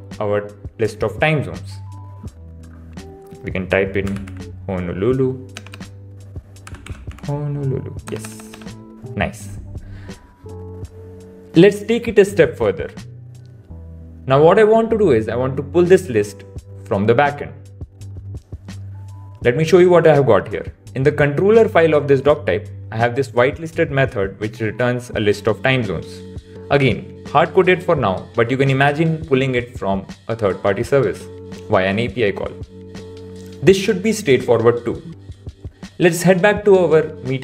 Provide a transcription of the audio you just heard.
our list of time zones. We can type in Honolulu. Honolulu, yes, nice. Let's take it a step further. Now what I want to do is I want to pull this list from the backend. Let me show you what I have got here. In the controller file of this doc type, I have this whitelisted method which returns a list of time zones. Again, hard-coded for now, but you can imagine pulling it from a third-party service via an API call. This should be straightforward too. Let's head back to our meeting